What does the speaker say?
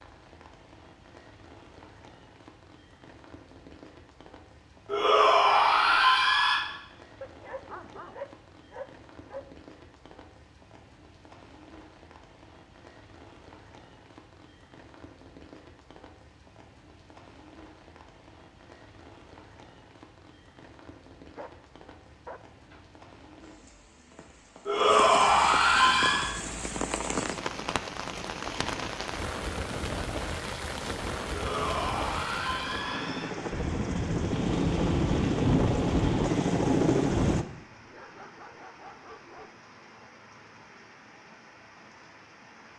(no speech)